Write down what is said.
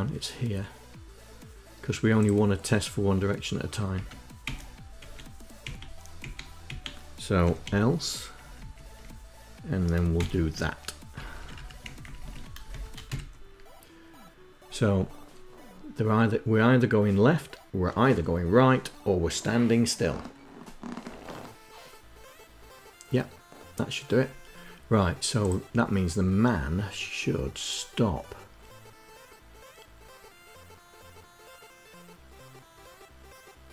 it's here, because we only want to test for one direction at a time. So else, and then we'll do that. So we're either going left, we're either going right, or we're standing still. Yeah, that should do it. Right, so that means the man should stop.